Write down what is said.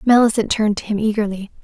Millicent turned to him eagerly.